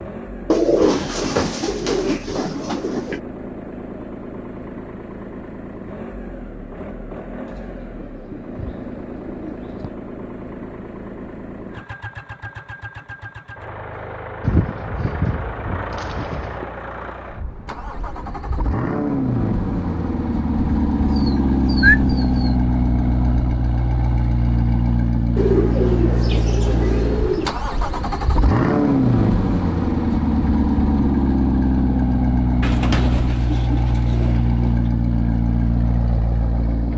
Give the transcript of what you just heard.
(no speech)